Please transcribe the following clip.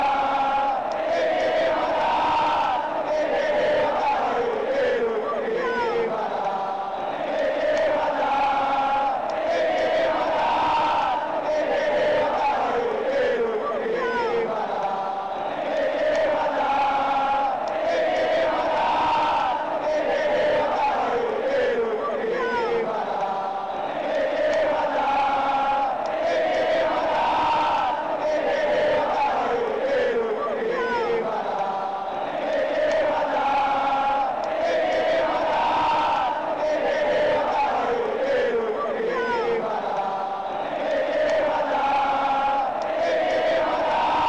(no speech)